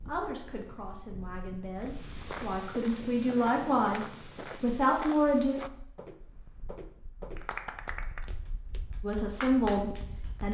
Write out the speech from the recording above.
Others could cross in wagon beds. Why couldn't we do likewise? Without more ado was assembled